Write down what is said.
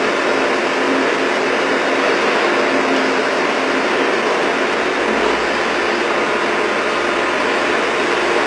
(no speech)